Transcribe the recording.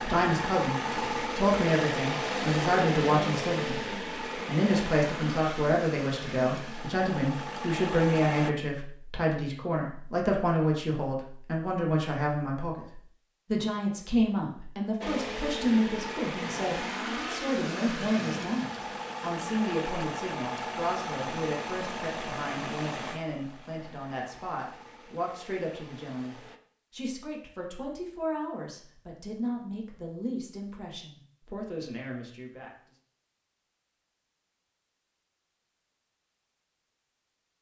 Time is puzzling, told me everything, and decided to watch and study me. And in this place they can talk wherever they wish to go. A gentleman who should bring me a handkerchief tied at each corner, like that one in which you hold, and one which I have in my pocket." The giants came up, and the first pushed him with his foot and said, "What sort of North Wind is that?" On seeing the appointed signal, Rosalind, who had at first kept behind one of the cannon planted on that spot, walked straight up to the gentleman. She screamed for 24 hours, but did not make the least impression. Porthos and Aramis drew back.